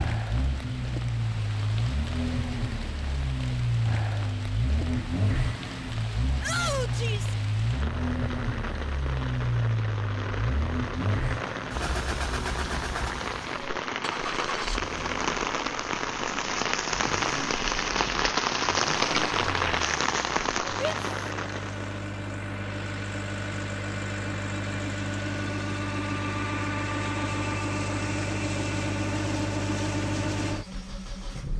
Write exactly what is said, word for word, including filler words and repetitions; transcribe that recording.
Oh, jeez!